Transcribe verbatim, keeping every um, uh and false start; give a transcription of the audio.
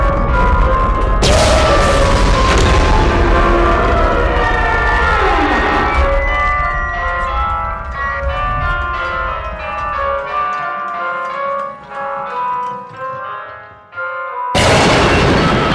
(no speech)